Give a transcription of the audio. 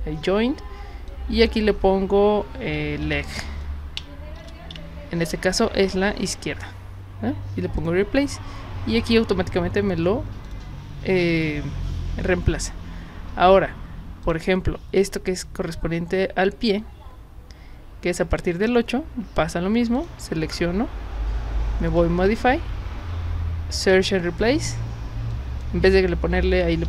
el joint, y aquí le pongo leg. En este caso es la izquierda, y le pongo replace, y aquí automáticamente me lo reemplaza. Ahora, por ejemplo, esto que es correspondiente al pie, que es a partir del 8, pasa lo mismo. Selecciono, me voy Modify, Search and Replace. En vez de ponerle ahí, le